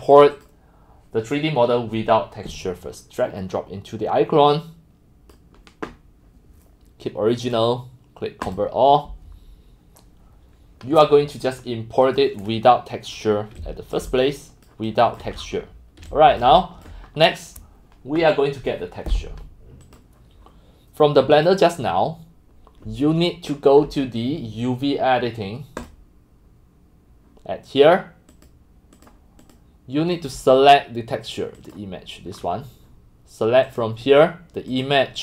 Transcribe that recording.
port the 3D model without texture first. Drag and drop into the icon. Keep original. Click convert all. You are going to just import it without texture at the first place. Without texture. Alright, now next we are going to get the texture. From the Blender just now, you need to go to the UV editing. At here, you need to select the texture, the image, this one. Select from here the image